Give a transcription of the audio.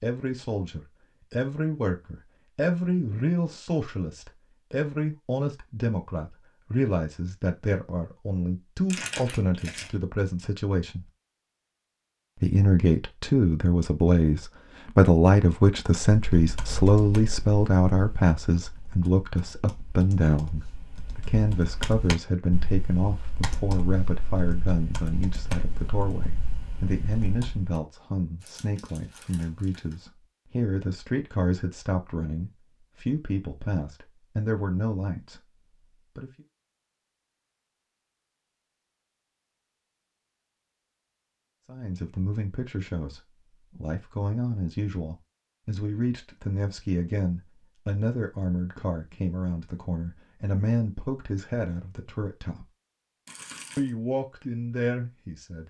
every soldier, every worker, every real socialist, every honest Democrat realizes that there are only two alternatives to the present situation. The inner gate, too, there was ablaze, by the light of which the sentries slowly spelled out our passes and looked us up and down. The canvas covers had been taken off the 4 rapid-fire guns on each side of the doorway, and the ammunition belts hung snake-like from their breeches. Here the streetcars had stopped running, few people passed, and there were no lights. But if you signs of the moving picture shows, life going on as usual. As we reached the Nevsky again, another armored car came around the corner, and a man poked his head out of the turret top. "We walked in there," he said,